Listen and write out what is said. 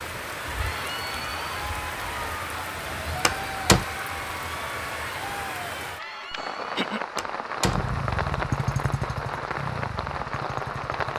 (no speech)